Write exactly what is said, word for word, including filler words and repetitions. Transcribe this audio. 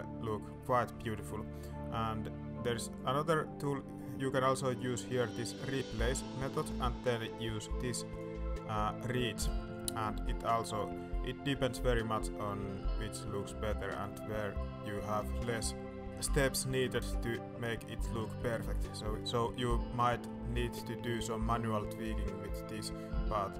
look quite beautiful. And there's another tool you can also use here, this replace method, and then use this uh, reach, and it also it depends very much on which looks better and where you have less steps needed to make it look perfect. So, so you might need to do some manual tweaking with this, but